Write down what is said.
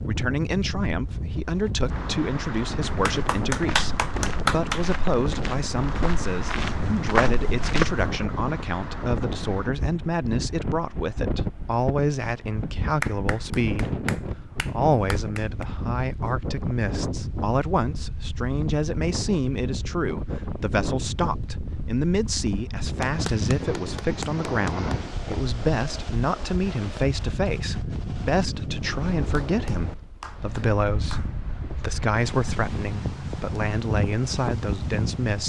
Returning in triumph, he undertook to introduce his worship into Greece, but was opposed by some princes who dreaded its introduction on account of the disorders and madness it brought with it, always at incalculable speed, always amid the high Arctic mists. All at once, strange as it may seem, it is true, the vessel stopped in the mid-sea as fast as if it was fixed on the ground. It was best not to meet him face to face, best to try and forget him. Of the billows, the skies were threatening, but land lay inside those dense mists.